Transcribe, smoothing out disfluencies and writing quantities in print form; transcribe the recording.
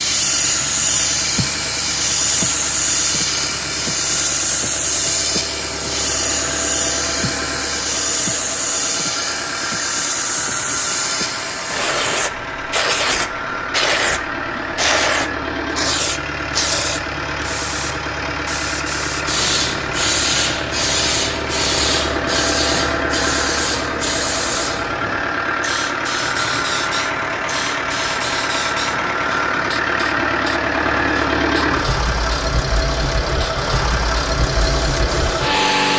(no speech)